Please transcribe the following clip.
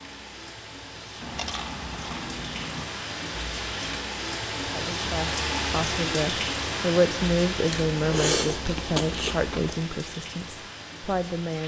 Oscar breath. Her lips moved as they murmured with pathetic, heart-aching persistence. Pride the man